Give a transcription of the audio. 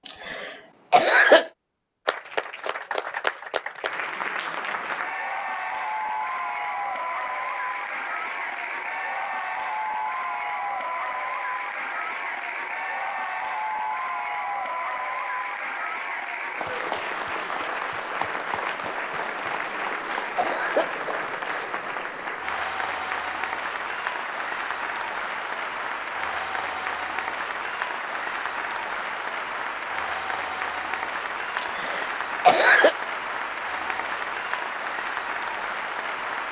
(no speech)